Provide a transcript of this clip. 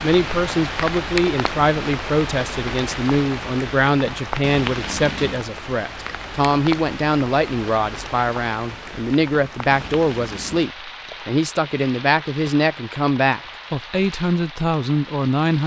Many persons publicly and privately protested against the move on the ground that Japan would accept it as a threat. Tom, he went down the lightning rod to spy around, and the nigger at the back door was asleep, and he stuck it in the back of his neck and come back. Of 800,000 or 900